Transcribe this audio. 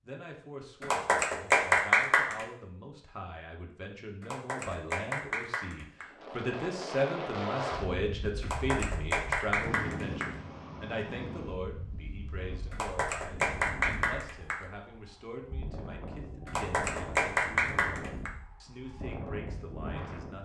Then I forswear, out of the Most High, I would venture no more by land or sea, for that this 7th and last voyage had surfeited me of travel and adventure. And I thank the Lord, be he praised and glorified, and blessed him for having restored me to my kith and kin. This new thing breaks the lines as nothing.